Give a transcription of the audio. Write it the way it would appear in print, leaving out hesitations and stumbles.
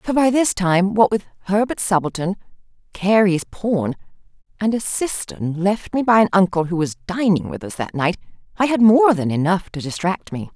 For by this time, what with Herbert Subaltern, Carey's pawn, and a cistern left me by an uncle who was dining with us that night, I had more than enough to distract me.